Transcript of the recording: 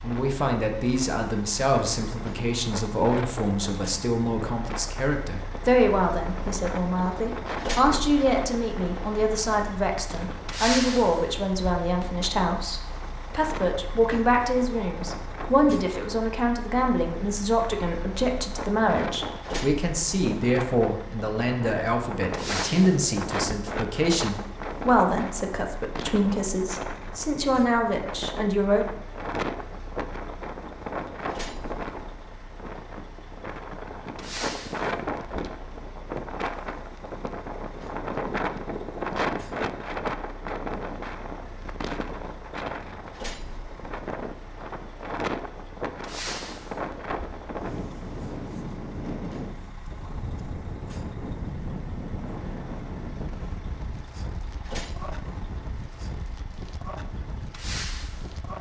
We find that these are themselves simplifications of older forms of a still more complex character. Very well then, he said more mildly. Ask Juliet to meet me on the other side of Rexton, under the wall which runs around the unfinished house. Cuthbert, walking back to his rooms, wondered if it was on account of the gambling that Mrs. Octagon objected to the marriage. We can see, therefore, in the Lander alphabet a tendency to simplification. Well then, said Cuthbert between kisses, since you are now rich, and you wrote...